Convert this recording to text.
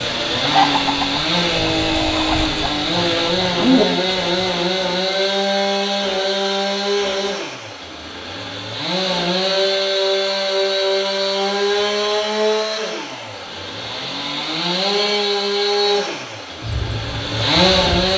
(no speech)